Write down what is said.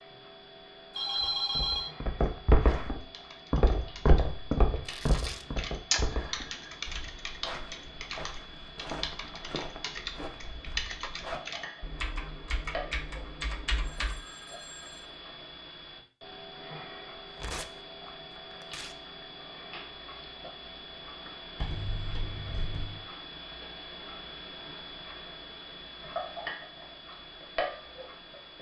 (no speech)